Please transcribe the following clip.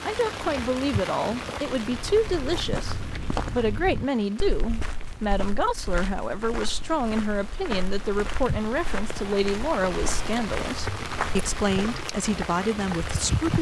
I don't quite believe it all. It would be too delicious. But a great many do. Madame Goesler, however, was strong in her opinion that the report in reference to Lady Laura was scandalous. He explained as he divided them with scrupulous